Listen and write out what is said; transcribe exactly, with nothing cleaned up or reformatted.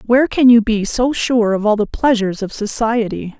Where can you be so sure of all the pleasures of society?